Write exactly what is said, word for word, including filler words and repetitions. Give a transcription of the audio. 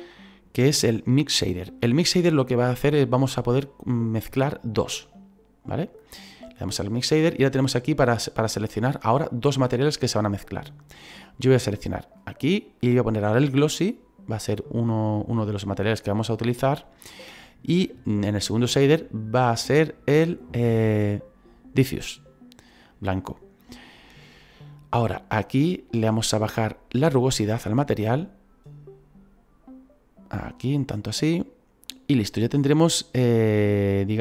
que es el Mix Shader. El Mix Shader lo que va a hacer es, vamos a poder mezclar dos, ¿vale? Le damos al Mix Shader y ahora tenemos aquí para, para seleccionar ahora dos materiales que se van a mezclar. Yo voy a seleccionar aquí y voy a poner ahora el Glossy, va a ser uno, uno de los materiales que vamos a utilizar. Y en el segundo shader va a ser el eh, Diffuse, blanco. Ahora aquí le vamos a bajar la rugosidad al material. Aquí, en tanto así. Y listo, ya tendremos, eh, digamos,